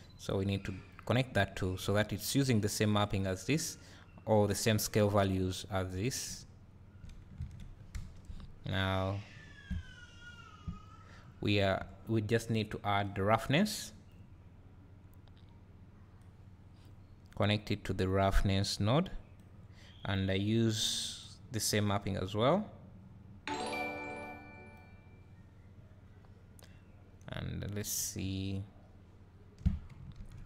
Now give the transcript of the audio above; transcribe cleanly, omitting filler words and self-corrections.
So we need to connect that to, so that it's using the same mapping as this, or the same scale values as this. Now we just need to add the roughness, connect it to the roughness node, and I use the same mapping as well. And let's see,